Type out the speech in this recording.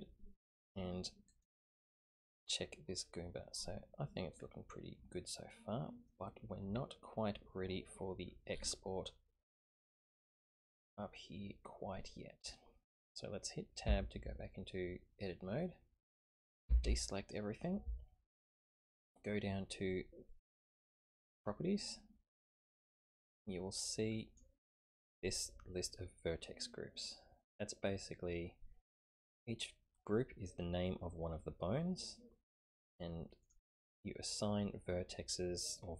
and check this Goomba. So I think it's looking pretty good so far, but we're not quite ready for the export up here quite yet. So let's hit tab to go back into edit mode, deselect everything, go down to properties. You will see this list of vertex groups. That's basically, each group is the name of one of the bones, and you assign vertexes or